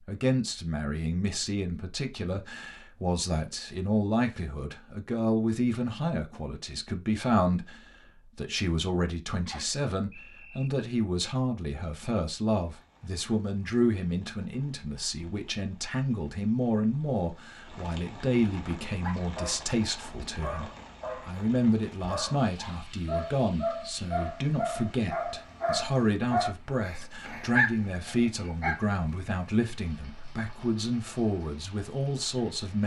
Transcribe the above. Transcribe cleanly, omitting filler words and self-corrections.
against marrying Missy in particular was that, in all likelihood, a girl with even higher qualities could be found, that she was already 27, and that he was hardly her first love. This woman drew him into an intimacy which entangled him more and more, while it daily became more distasteful to him. I remembered it last night after you were gone, so do not forget, as hurried out of breath, dragging their feet along the ground without lifting them, backwards and forwards, with all sorts of